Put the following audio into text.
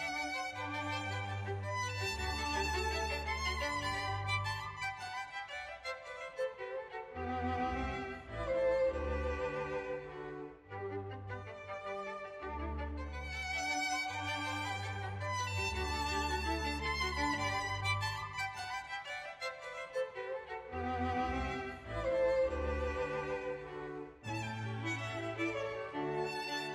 (no speech)